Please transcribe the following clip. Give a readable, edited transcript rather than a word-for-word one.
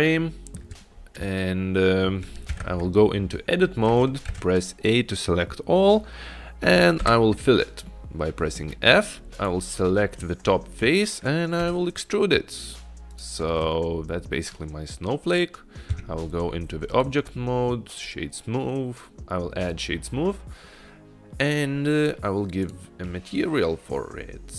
frame, and I will go into edit mode, press A to select all, and I will fill it. By pressing F, I will select the top face and I will extrude it. So that's basically my snowflake. I will go into the object mode, shade smooth, I will add shade smooth, and I will give a material for it.